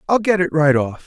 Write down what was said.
I'll get it right off.